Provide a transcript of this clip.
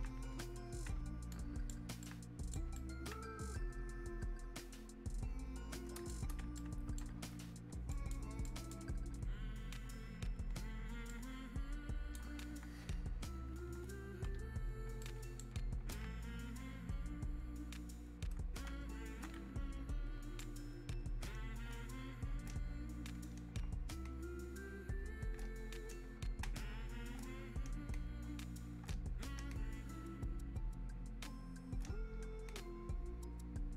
(no speech)